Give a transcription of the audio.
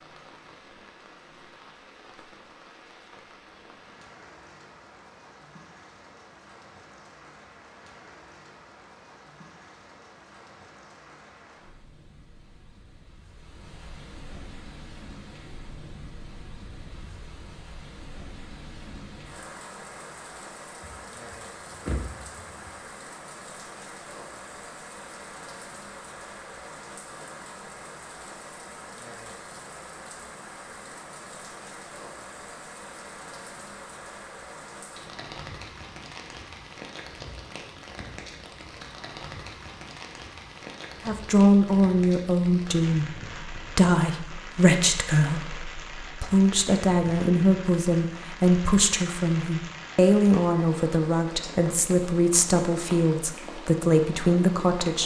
Have drawn on your own doom. Die, wretched girl. Plunged a dagger in her bosom and pushed her from him, sailing on over the rugged and slippery stubble fields that lay between the cottage